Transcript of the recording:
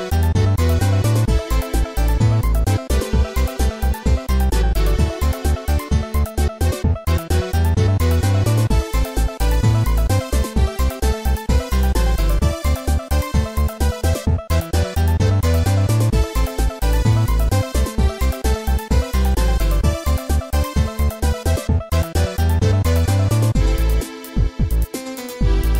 (no speech)